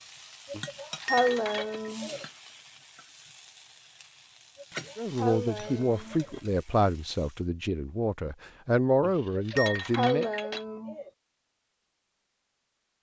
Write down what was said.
Hello. Those laws that he more Hello. frequently applied himself to the gin and water, and moreover indulged in Hello.